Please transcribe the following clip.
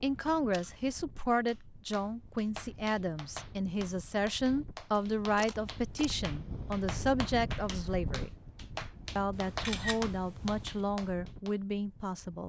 In Congress, he supported John Quincy Adams in his assertion of the right of petition on the subject of slavery. He felt that to hold out much longer would be impossible.